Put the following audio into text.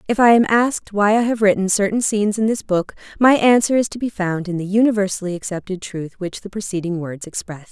If I am asked why I have written certain scenes in this book, my answer is to be found in the universally accepted truth which the preceding words express.